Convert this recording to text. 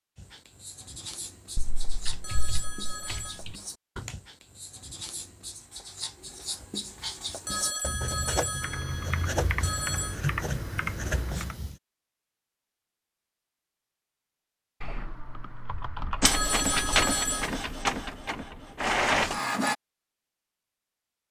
(no speech)